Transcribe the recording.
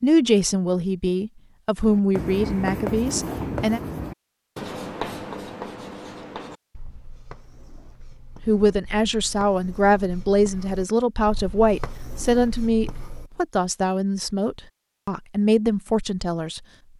New Jason will he be, of whom we read in Maccabees, and who with an azure sow engraven and blazoned had his little pouch of white, said unto me, What dost thou in this mote? And made them fortune-tellers,